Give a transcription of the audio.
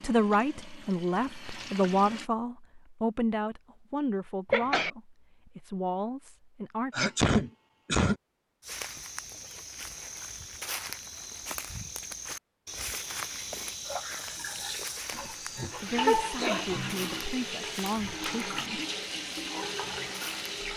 To the right and left of the waterfall opened out a wonderful grotto, its walls and arches. The very sight which made the princess long to taste them.